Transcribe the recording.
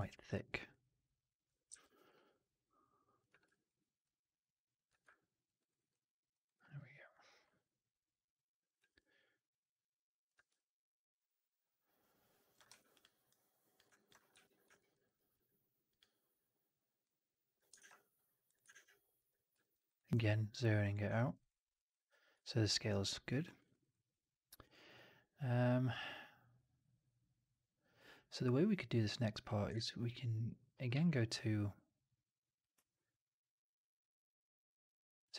quite thick. There we go. Again, zeroing it out so the scale is good. So the way we could do this next part is we can again go to